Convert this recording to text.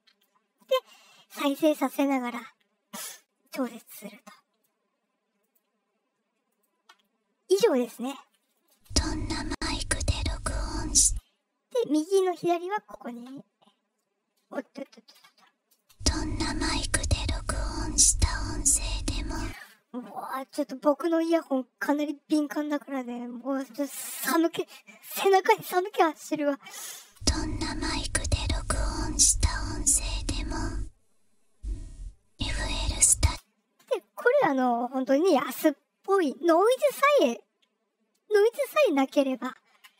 で、再生させながら調節すると。以上ですね。どんなマイクで録音し、で、右の左はここに、おっとっとっとっと。どんなマイクで録音した音声でも。うわぁ、ちょっと僕のイヤホンかなり敏感だからね、もうちょっと背中に寒気走るわ。どんなマイクで録音した音声でも、FL スタ。で、これ本当に安っぽい、ノイズさえなければ、